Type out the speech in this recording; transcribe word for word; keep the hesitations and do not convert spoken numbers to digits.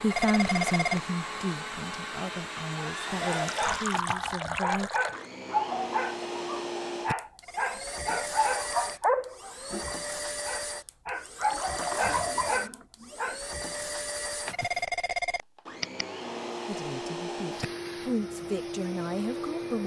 He found himself looking deep into other eyes that were like pools of bright. Pools Victor and I have got them.